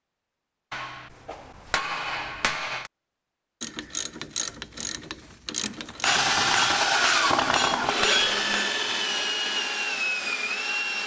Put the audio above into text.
(no speech)